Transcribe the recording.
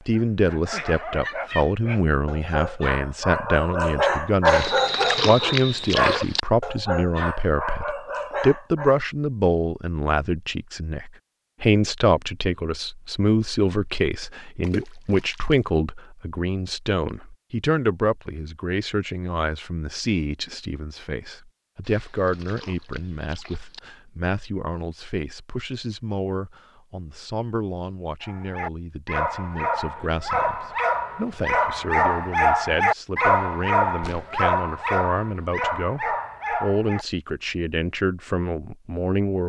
Stephen Dedalus stepped up, followed him warily halfway, and sat down on the edge of the gunwale, watching him steal as he propped his mirror on the parapet, dipped the brush in the bowl, and lathered cheeks and neck. Haines stopped to take out a smooth silver case, in which twinkled a green stone. He turned abruptly his gray searching eyes from the sea to Stephen's face. A deaf gardener, apron masked with Matthew Arnold's face, pushes his mower on the somber lawn, watching narrowly the dancing notes of grasshoppers. "No, thank you, sir," the old woman said, slipping the ring of the milk can on her forearm and about to go. Old and secret she had entered from a morning world